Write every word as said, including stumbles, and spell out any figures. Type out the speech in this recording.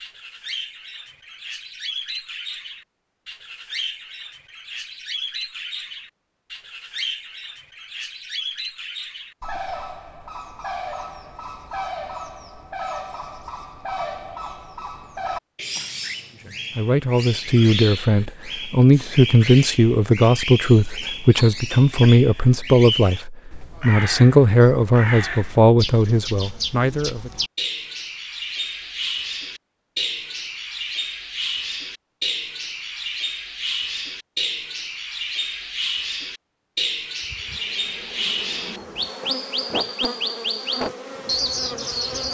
I write all this to you, dear friend, only to convince you of the gospel truth, which has become for me a principle of life. Not a single hair of our heads will fall without his will, neither of the...